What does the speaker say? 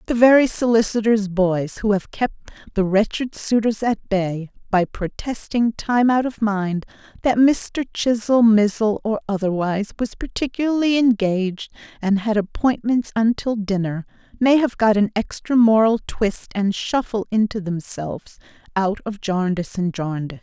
The very solicitor's boys who have kept the wretched suitors at bay by protesting time out of mind that Mr. Chisel, Mizzle, or otherwise was particularly engaged and had appointments until dinner, may have got an extra moral twist and shuffle into themselves out of Jarndyce and Jarndyce.